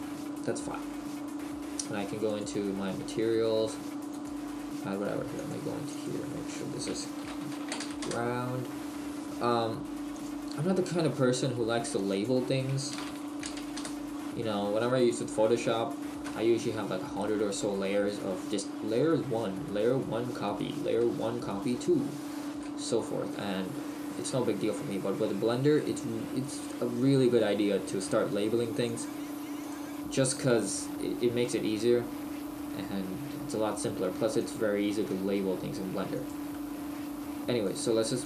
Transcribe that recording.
that's fine. And I can go into my materials, whatever. Let me go into here, make sure this is round. I'm not the kind of person who likes to label things. You know, whenever I use Photoshop, I usually have like 100 or so layers of just layer 1, layer 1 copy, layer 1 copy 2, so forth, and it's no big deal for me. But with Blender, it's a really good idea to start labeling things, just because it makes it easier, and it's a lot simpler. Plus, it's very easy to label things in Blender. Anyway, so let's just